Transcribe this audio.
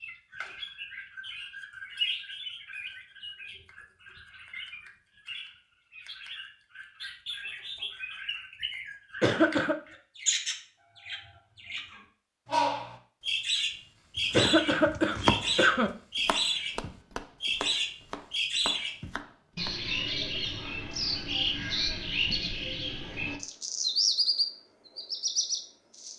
(no speech)